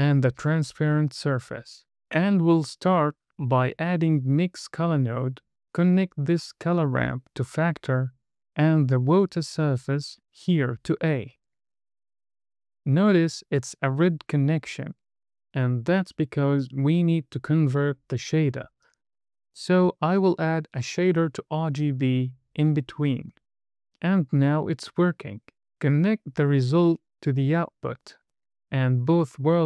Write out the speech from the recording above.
and the transparent surface. And we'll start by adding Mix Color node. Connect this color ramp to Factor and the water surface here to A. Notice it's a red connection, and that's because we need to convert the shader. So I will add a shader to RGB in between. And now it's working. Connect the result to the output, and both worlds